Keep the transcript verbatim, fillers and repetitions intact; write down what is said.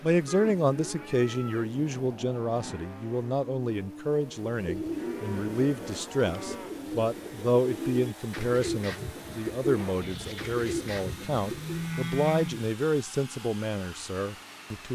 By exerting on this occasion your usual generosity, you will not only encourage learning and relieve distress, but, though it be in comparison of the other motives of very small account, oblige in a very sensible manner, sir, to